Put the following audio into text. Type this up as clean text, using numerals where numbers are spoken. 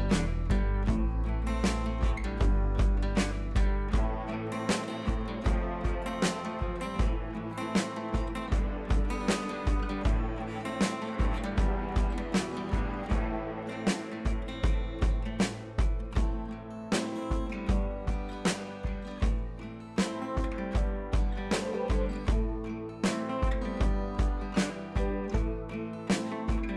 (no speech)